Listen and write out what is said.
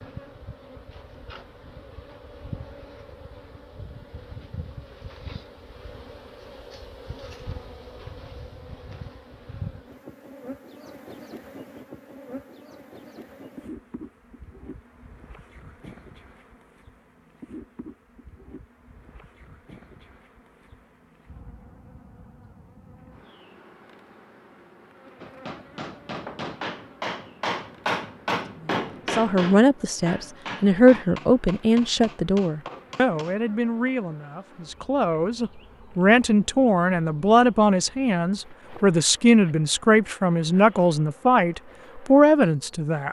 Saw her run up the steps and heard her open and shut the door. Oh, it had been real enough. His clothes, rent and torn, and the blood upon his hands, where the skin had been scraped from his knuckles in the fight, bore evidence to that.